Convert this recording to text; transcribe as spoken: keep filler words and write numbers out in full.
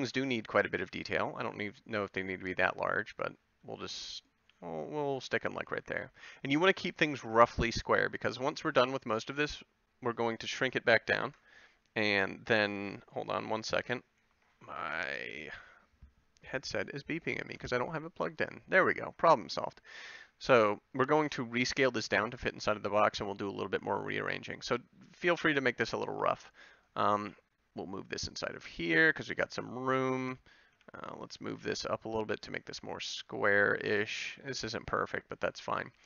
do need quite a bit of detail. I don't need, know if they need to be that large, but we'll just we'll, we'll stick them like right there. And you want to keep things roughly square, because once we're done with most of this, we're going to shrink it back down. And then, hold on one second. My headset is beeping at me because I don't have it plugged in. There we go, problem solved. So we're going to rescale this down to fit inside of the box, and we'll do a little bit more rearranging. So feel free to make this a little rough. Um, we'll move this inside of here because we got some room. Uh, let's move this up a little bit to make this more square-ish. This isn't perfect, but that's fine.